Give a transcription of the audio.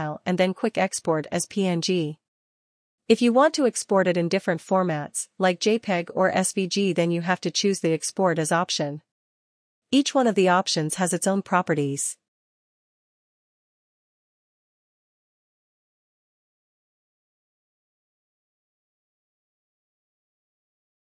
and then quick export as PNG. If you want to export it in different formats, like JPEG or SVG, then you have to choose the export as option. Each one of the options has its own properties.